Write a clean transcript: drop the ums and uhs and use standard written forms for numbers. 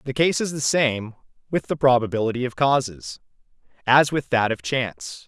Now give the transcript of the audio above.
The case is the same with the probability of causes, as with that of chance.